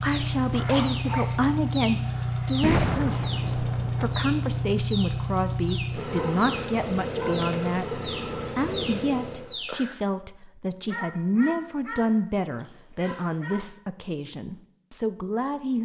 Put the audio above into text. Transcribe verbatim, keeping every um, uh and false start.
I shall be able to go on again directly. Her conversation with Crosby did not get much beyond that, and yet she felt that she had never done better than on this occasion. So glad he